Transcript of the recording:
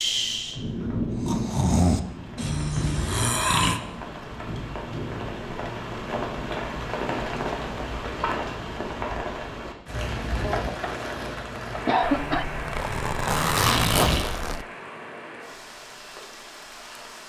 (no speech)